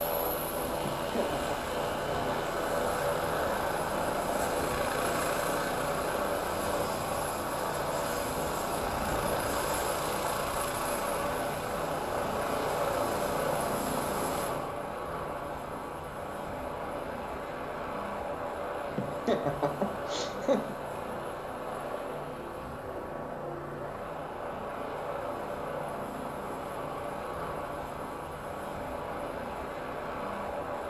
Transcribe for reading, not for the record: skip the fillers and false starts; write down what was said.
(no speech)